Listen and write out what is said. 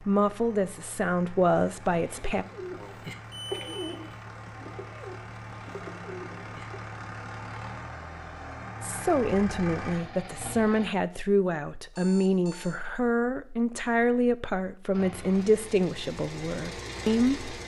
Muffled as the sound was by its so intimately that the sermon had throughout a meaning for her entirely apart from its indistinguishable word.